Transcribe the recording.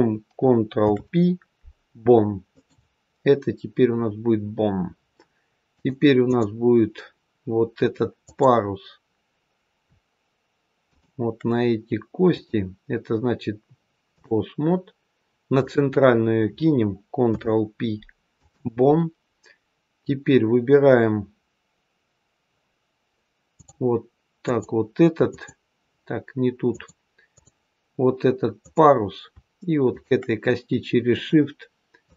Ctrl-P, Bone. Это теперь у нас будет Bone. Теперь у нас будет вот этот парус. Вот на эти кости. Это значит Postmod. На центральную кинем Ctrl-P, Bone. Теперь выбираем вот так вот этот. Так, не тут. Вот этот парус. И вот к этой кости через Shift